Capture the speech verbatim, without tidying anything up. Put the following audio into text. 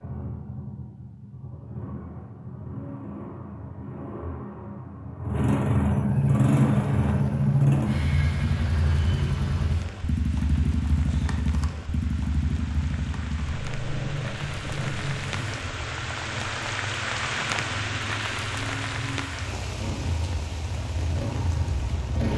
(no speech)